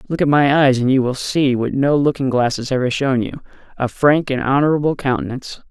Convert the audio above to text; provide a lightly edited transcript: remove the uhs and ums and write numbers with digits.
Look at my eyes, and you will see what no looking-glass has ever shown you, a frank and honorable countenance,